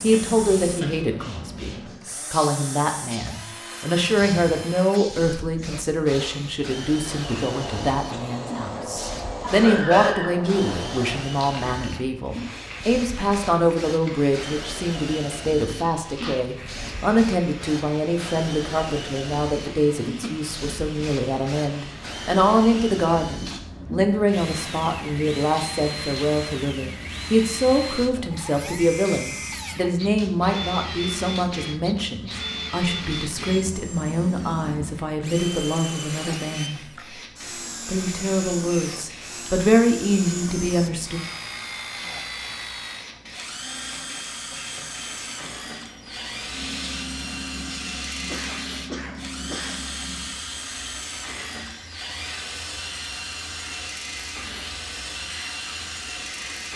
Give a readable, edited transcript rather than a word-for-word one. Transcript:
He had told her that he hated Crosby, calling him that man, and assuring her that no earthly consideration should induce him to go into that man's house. Then he had walked away moodily, wishing him all manner of evil. Ames passed on over the little bridge, which seemed to be in a state of fast decay, unattended to by any friendly carpenter now that the days of its use were so nearly at an end, and on into the garden. Lingering on the spot where he had last said farewell to Lily, he had so proved himself to be a villain, so that his name might not be so much as mentioned. I should be disgraced in my own eyes if I admitted the love of another man. They were terrible words, but very easy to be understood.